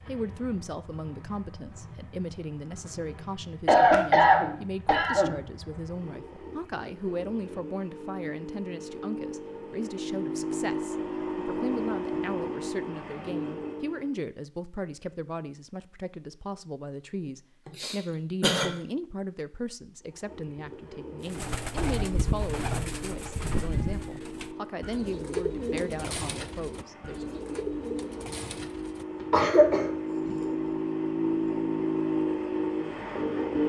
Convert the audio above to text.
Hayward threw himself among the combatants, and imitating the necessary caution of his companions, he made quick discharges with his own rifle. Hawkeye, who had only forborne to fire in tenderness to Uncas, raised a shout of success, and proclaimed aloud that now they were certain of their gain. Few were injured, as both parties kept their bodies as much protected as possible by the trees, never indeed exposing any part of their persons, except in the act of taking aim, animating his followers by his voice and his own example. Hawkeye then gave the word to bear down upon their foes.